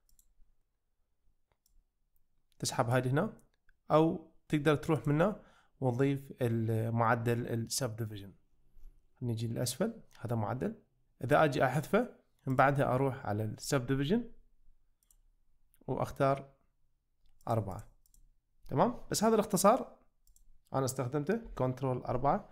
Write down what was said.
تسحب هذه هنا، او تقدر تروح منها وتضيف المعدل السب ديفيجن. نيجي للاسفل، هذا معدل، اذا اجي احذفه من بعدها اروح على السب ديفيجن واختار 4. تمام، بس هذا الاختصار انا استخدمته كنترول 4